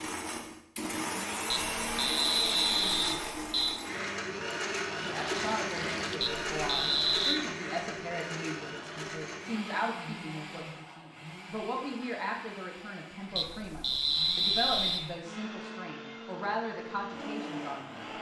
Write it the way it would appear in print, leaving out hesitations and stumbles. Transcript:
But what we hear after the return of tempo primo, the development of those simple strains, or rather the complications on them,